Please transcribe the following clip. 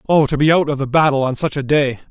Oh, to be out of the battle on such a day!